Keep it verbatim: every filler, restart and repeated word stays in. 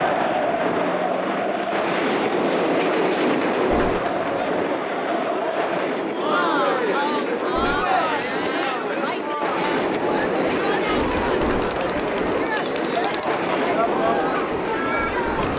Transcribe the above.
(no speech)